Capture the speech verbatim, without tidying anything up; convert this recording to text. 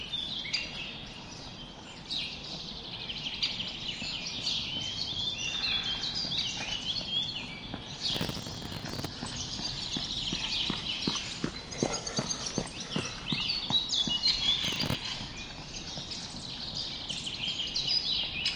(no speech)